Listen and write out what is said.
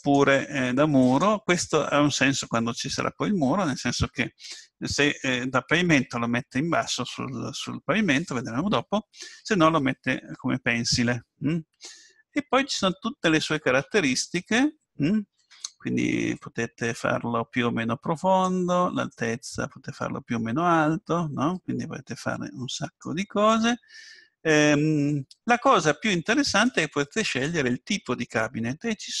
oppure da muro. Questo ha un senso quando ci sarà poi il muro, nel senso che se da pavimento lo mette in basso sul pavimento, vedremo dopo, se no lo mette come pensile. E poi ci sono tutte le sue caratteristiche, quindi potete farlo più o meno profondo, l'altezza potete farlo più o meno alto, no? Quindi potete fare un sacco di cose. La cosa più interessante è che potete scegliere il tipo di cabinet, e ci